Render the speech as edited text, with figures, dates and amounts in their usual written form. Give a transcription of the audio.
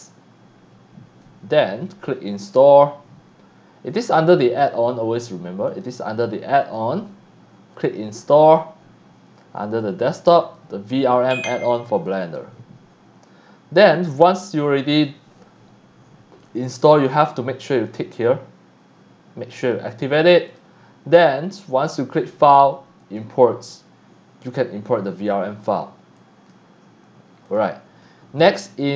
Then click Install. It is under the add-on, always remember, it is under the add-on. Click Install. Under the desktop, the VRM add-on for Blender. Then once you already install, you have to make sure you tick here. Make sure you activate it. Then once you click File, Imports, you can import the VRM file. Alright. Next, in